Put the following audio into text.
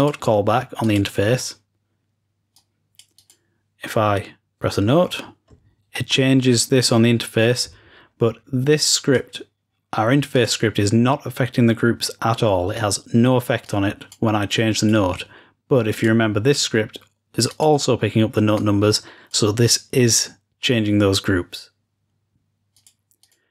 note callback on the interface. If I press a note, it changes this on the interface, but this script, our interface script, is not affecting the groups at all. It has no effect on it when I change the note. But if you remember, this script is also picking up the note numbers, so this is changing those groups.